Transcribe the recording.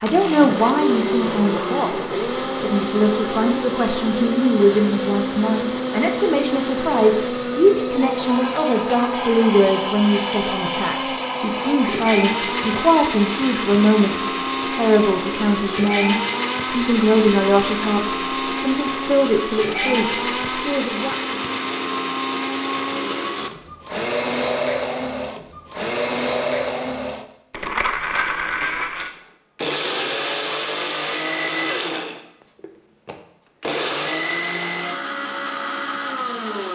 "I don't know why you think I'm cross," said Nicholas, replying to the question he knew was in his wife's mind. An exclamation of surprise, used in connection with other dark blue words when you step on a tack. He grew silent, and quiet ensued for a moment, terrible to Countess Mary. Something glowed in Alyosha's heart. Something filled it till it ached. Tears of rapture.